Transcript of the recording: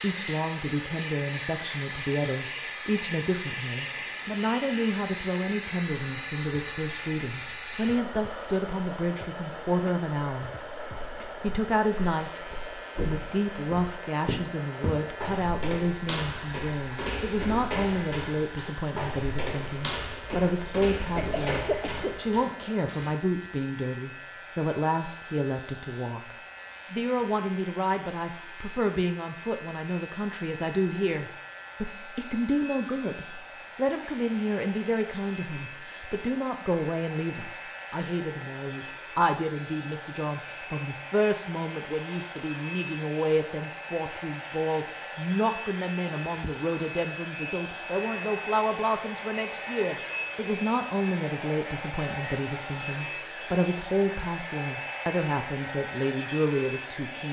Each longed to be tender and affectionate to the other, each in a different way, but neither knew how to throw any tenderness into this first greeting. When he had thus stood upon the bridge for some quarter of an hour, he took out his knife, and with deep, rough gashes in the wood, cut out Lily's name from the grave. It was not only of his late disappointment that he was thinking, but of his whole past life. "She won't care for my boots being dirty." So at last he elected to walk. "The Earl wanted me to ride, but I prefer being on foot when I know the country as I do here." "But it can do no good. Let him come in here and be very kind to him, but do not go away and leave us. I hated him always. I did indeed, Mr. John, from the first moment when he used to be nigging away at them 4-2 balls, knocking them in among the rhododendrons as though there weren't no flower blossoms for next year." It was not only of his late disappointment that he was thinking, but of his whole past life. Either happened that Lady Julia was too keen